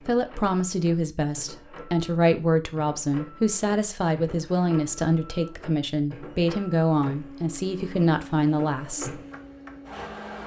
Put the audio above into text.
Philip promised to do his best, and to write word to Robson, who, satisfied with his willingness to undertake the commission, bade him go on and see if he could not find the lass.